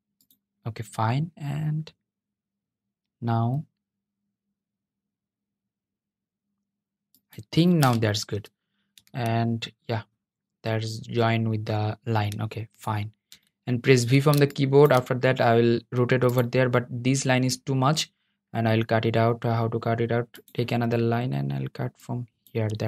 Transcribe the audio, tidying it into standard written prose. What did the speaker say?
Okay, fine. And now I think now that's good. And yeah, that's join with the line. Okay, fine. And press V from the keyboard. After that I will rotate over there, but this line is too much and I'll cut it out. How to cut it out? Take another line and I'll cut from here.